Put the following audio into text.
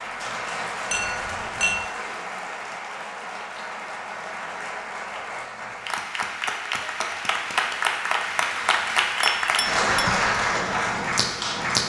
(no speech)